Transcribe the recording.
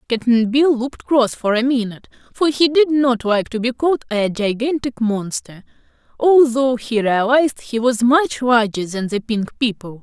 Captain Bill looked cross for a minute, for he did not like to be called a gigantic monster, although he realized he was much larger than the pink people.